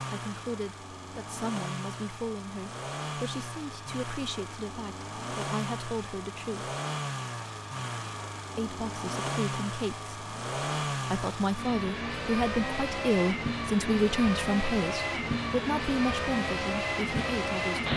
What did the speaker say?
I concluded that someone must be fooling her, for she seemed to appreciate the fact that I had told her the truth. 8 boxes of fruit and cakes. I thought my father, who had been quite ill since we returned from Paris, would not be much benefited if he ate all those